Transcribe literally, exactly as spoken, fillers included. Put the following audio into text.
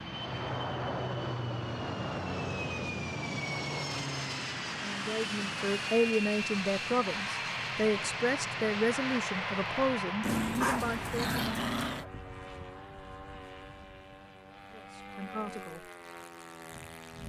Engagement for alienating their province, they expressed their resolution of opposing, even by force. An article.